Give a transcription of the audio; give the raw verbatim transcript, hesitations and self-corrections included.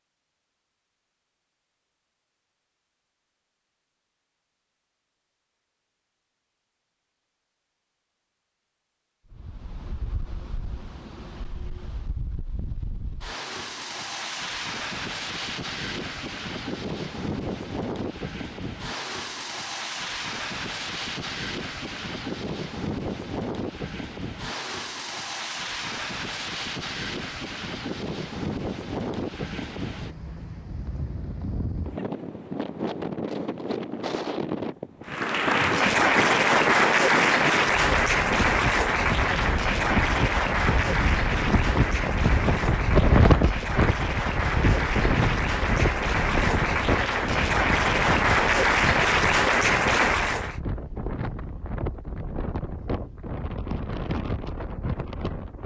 (no speech)